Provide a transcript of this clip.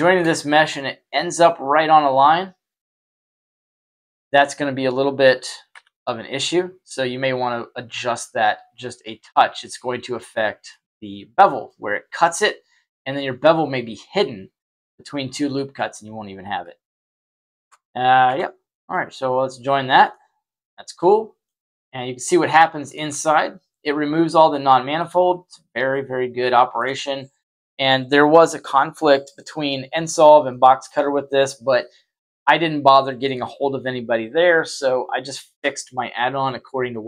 joining this mesh and it ends up right on a line, that's going to be a little bit of an issue. So you may want to adjust that just a touch. It's going to affect the bevel where it cuts it, and then your bevel may be hidden between two loop cuts and you won't even have it. Yep. All right, so let's join that. That's cool. And you can see what happens inside. It removes all the non-manifold. It's a very, very good operation. And there was a conflict between NSolve and Boxcutter with this, but I didn't bother getting a hold of anybody there, so I just fixed my add-on according to